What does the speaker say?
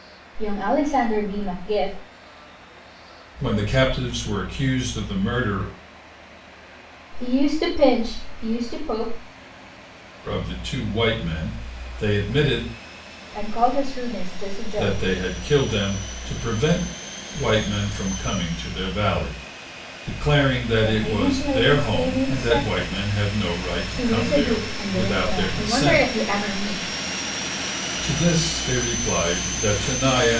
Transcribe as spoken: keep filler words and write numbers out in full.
Yung Alexander B. McGiff. When the captives were accused of the murder, he used to pinch, he used to poke, of the two white men, they admitted and called his rudeness just a joke, that they had killed them to prevent white men from coming to their valley, declaring that it was their home and that white men have no right to come there without their consent. To this they replied that Shania